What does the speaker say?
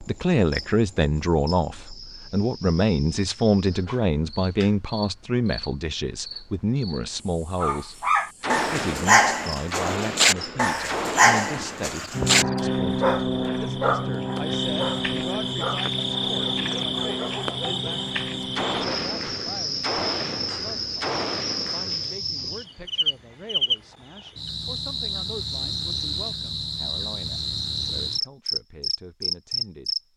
The clear liquor is then drawn off, and what remains is formed into grains by being passed through metal dishes with numerous small holes. It is next dried by election of heat, and in this state it is exported. It's mustard, I said. God behind word picture of a railway smash, or something on those lines would be welcome. Carolina, where its culture appears to have been attended.